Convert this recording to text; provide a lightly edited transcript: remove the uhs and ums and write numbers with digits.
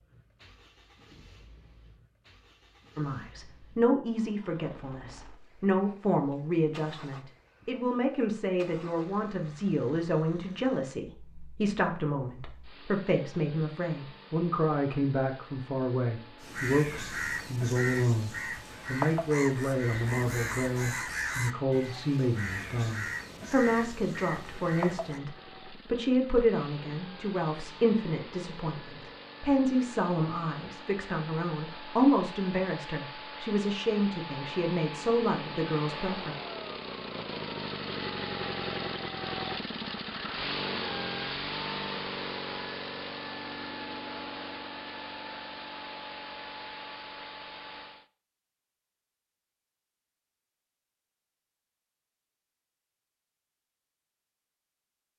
Lives. No easy forgetfulness. No formal readjustment. It will make him say that your want of zeal is owing to jealousy. He stopped a moment. Her face made him afraid. One cry came back from far away. He woke and was all alone. The night wave lay on the marble grey, and the cold sea maiden was gone. Her mask had dropped for an instant, but she had put it on again, to Ralph's infinite disappointment. Pansy's solemn eyes, fixed on her own, almost embarrassed her. She was ashamed to think she had made so light of the girl's pilfering.